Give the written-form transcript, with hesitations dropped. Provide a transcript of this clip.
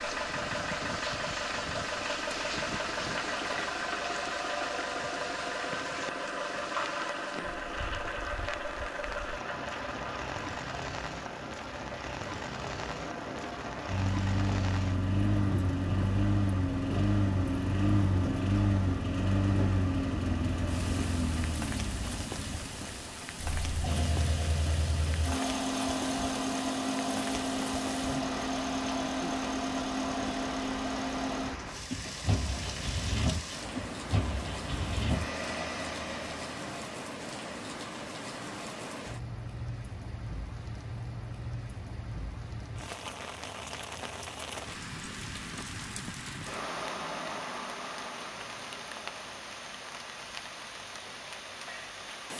(no speech)